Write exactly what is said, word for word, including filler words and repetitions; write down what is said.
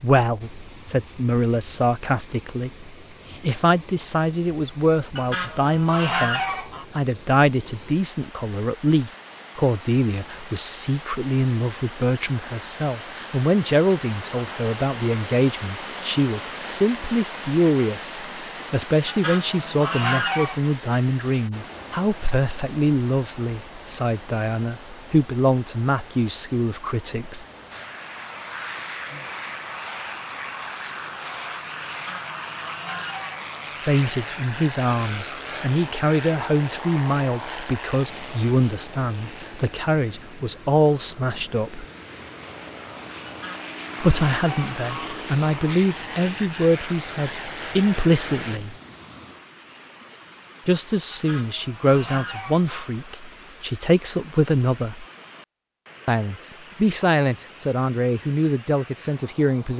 "Well," said Marilla sarcastically, "if I'd decided it was worthwhile to dye my hair I'd have dyed it a decent color at least." Cordelia was secretly in love with Bertram herself, and when Geraldine told her about the engagement she was simply furious, especially when she saw the necklace and the diamond ring. "How perfectly lovely," sighed Diana, who belonged to Matthew's school of critics. Fainted in his arms, and he carried her home three miles because, you understand, the carriage was all smashed up. But I hadn't then, and I believed every word he said implicitly. Just as soon as she grows out of one freak, she takes up with another. Silence. Be silent, said Andre, who knew the delicate sense of hearing possessed